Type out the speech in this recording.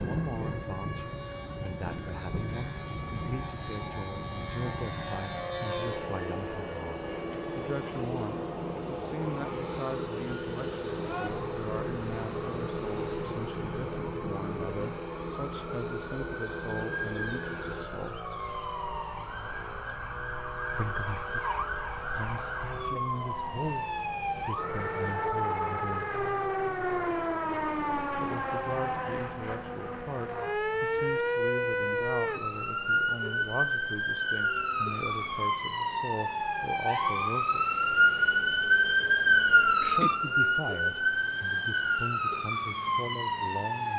one more thought, and that by having one, completes their joy in just as time as if triumphant one. Objection 1. It would seem that besides the intellectual soul, there are in man other souls essentially different from one another, such as the sensitive soul and the nutritive soul. Think about it. I'm stifling in this hole, whispered Anatole at length. But with regard to the intellectual part, he seems to leave it in doubt whether it be only logically distinct from the other parts of the soul, or also local. Shot could be fired, and the disappointed hunters followed the long